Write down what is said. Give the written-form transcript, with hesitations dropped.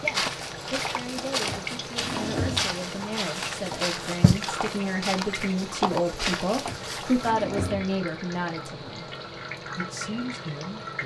This very day is the 50th anniversary of the marriage, said Old Granny, sticking her head between the two old people, who thought it was their neighbor who nodded to them. It seems then